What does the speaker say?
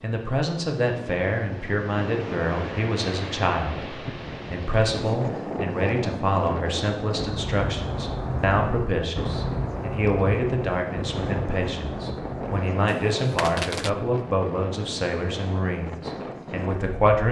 In the presence of that fair and pure-minded girl he was as a child, impressible and ready to follow her simplest instructions, now propitious, and he awaited the darkness with impatience, when he might disembark a couple of boatloads of sailors and marines, and with the quadroon